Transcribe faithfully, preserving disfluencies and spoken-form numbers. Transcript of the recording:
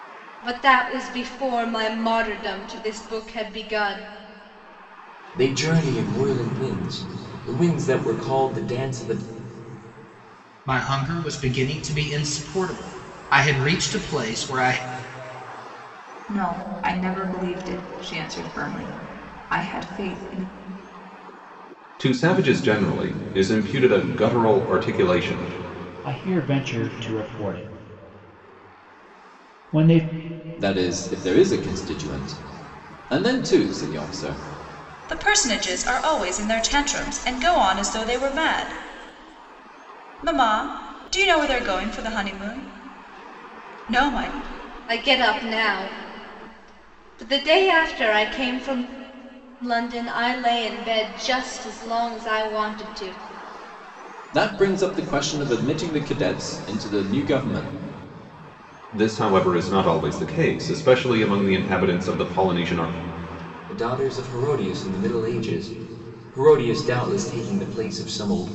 But that was before my martyrdom to this book had begun. They journey in whirling winds, the winds that were called the dance of the... My hunger was beginning to be insupportable. I had reached a place where I... No, I never believed it, she answered firmly. I had faith in... To savages generally is imputed a guttural articulation. I here venture to report it. When they... That is, if there is a constituent. And then too, said the officer. The personages are always in their tantrums and go on as though they were mad. Mamma, do you know where they're going for the honeymoon? No, my... I get up now. But the day after I came from London, I lay in bed just as long as I wanted to. That brings up the question of admitting the cadets into the new government. This, however, is not always the case, especially among the inhabitants of the Polynesian army. The daughters of Herodias in the Middle Ages. Herodias doubtless taking the place of some old